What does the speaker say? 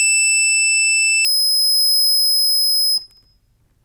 (no speech)